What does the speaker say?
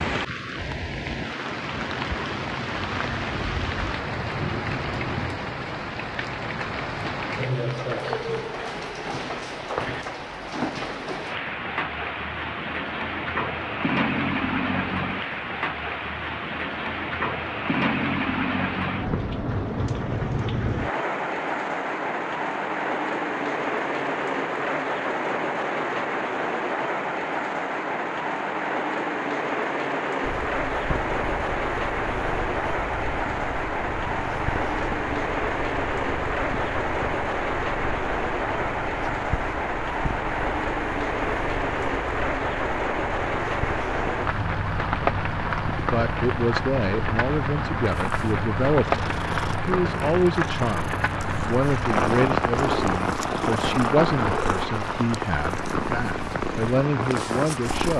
But it was they, all of them together, who had developed her. She was always a charm, one of the greatest ever seen, but she wasn't the person he had back by letting his wonder show.